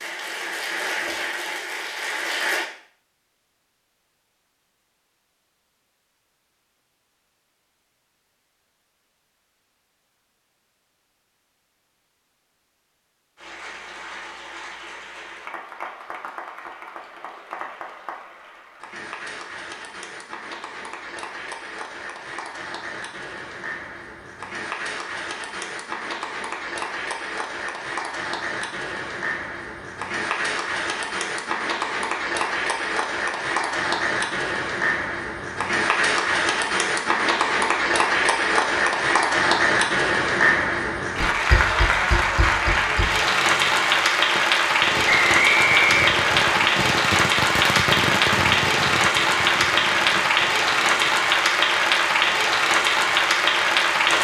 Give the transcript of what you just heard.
(no speech)